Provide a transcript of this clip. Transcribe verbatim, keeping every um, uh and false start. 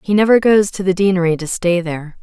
He never goes to the deanery to stay there.